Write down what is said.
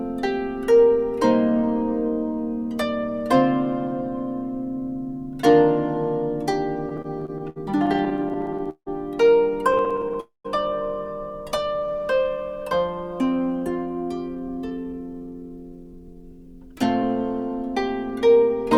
(no speech)